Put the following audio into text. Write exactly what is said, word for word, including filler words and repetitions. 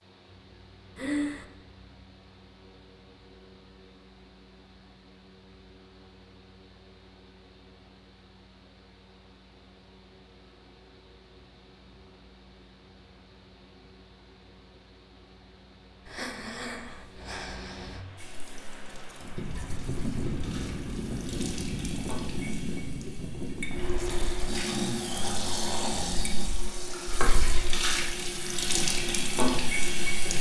(no speech)